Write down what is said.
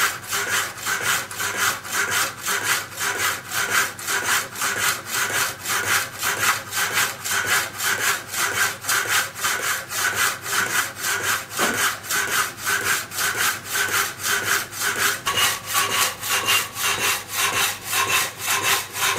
(no speech)